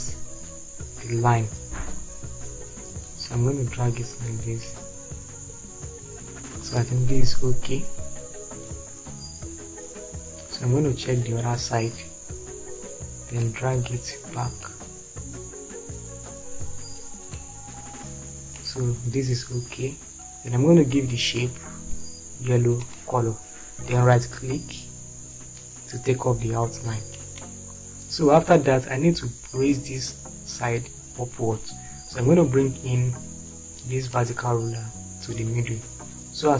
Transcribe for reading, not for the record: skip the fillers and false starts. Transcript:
a line. So I'm going to drag it like this. So I think this is okay. So I'm going to check the other side, then drag it back. So this is okay. Then I'm going to give the shape yellow color, then right click to take off the outline. So after that, I need to raise this side upwards. So I'm going to bring in this vertical ruler to the middle. So as